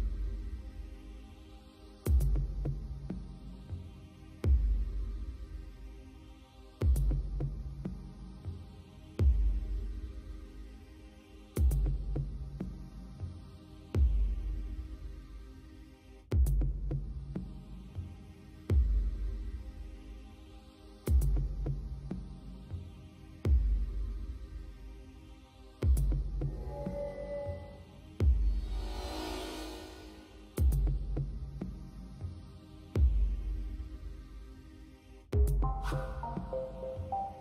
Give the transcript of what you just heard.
(no speech)